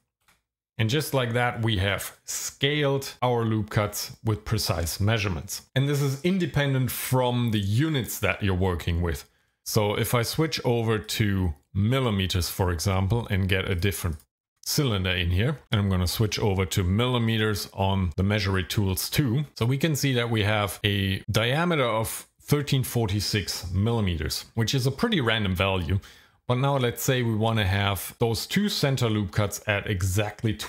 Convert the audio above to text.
And just like that, we have scaled our loop cuts with precise measurements. And this is independent from the units that you're working with. So if I switch over to millimeters, for example, and get a different cylinder in here, and I'm going to switch over to millimeters on the Measure It tools too. So we can see that we have a diameter of 1346 millimeters, which is a pretty random value. But now let's say we want to have those two center loop cuts at exactly